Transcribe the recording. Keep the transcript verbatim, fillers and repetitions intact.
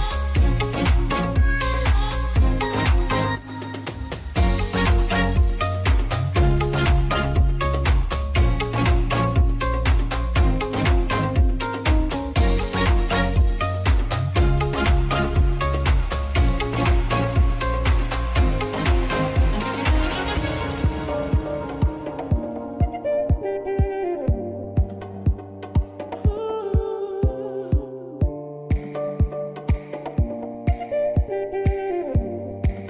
(no speech)